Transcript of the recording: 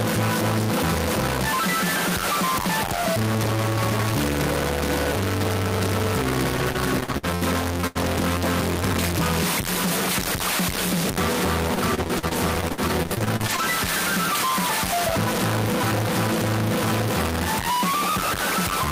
(no speech)